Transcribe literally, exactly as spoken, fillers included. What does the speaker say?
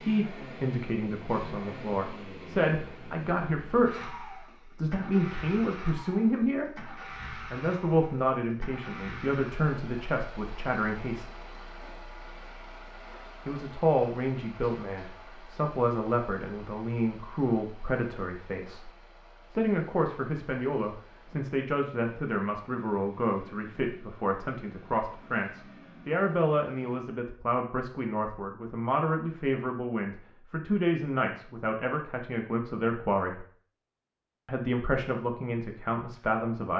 He, indicating the corpse on the floor, said, "I got here first. Does that mean Cain was pursuing him here?" And as the wolf nodded impatiently, the other turned to the chest with chattering haste. He was a tall, rangy built man, supple as a leopard and with a lean, cruel, predatory face. Setting a course for Hispaniola, since they judged that thither must Rivarol go to refit before attempting to cross to France, the Arabella and the Elizabeth ploughed briskly northward with a moderately favourable wind for two days and nights without ever catching a glimpse of their quarry. Had the impression of looking into countless fathoms of